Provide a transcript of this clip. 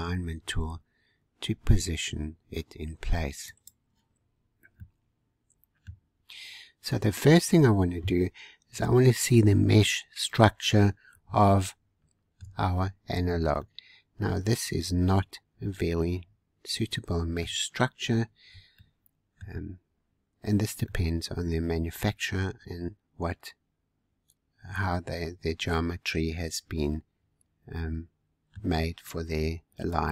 alignment tool to position it in place. So the first thing I want to do is I want to see the mesh structure of our analog. Now this is not a very suitable mesh structure, and this depends on the manufacturer and how their geometry has been made for their alignment.